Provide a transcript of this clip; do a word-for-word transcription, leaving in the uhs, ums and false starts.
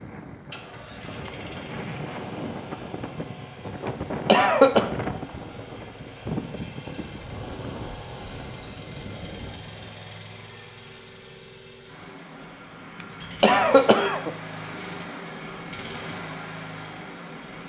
(no speech)